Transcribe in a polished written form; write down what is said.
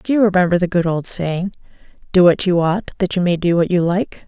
Do you remember the good old saying, "Do what you ought, that you may do what you like"?